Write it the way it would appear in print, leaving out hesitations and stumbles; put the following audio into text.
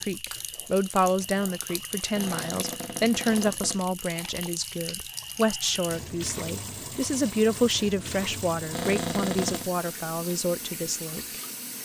creek. Road follows down the creek for 10 miles, then turns up a small branch and is good. West shore of Goose Lake. This is a beautiful sheet of fresh water. Great quantities of waterfowl resort to this lake.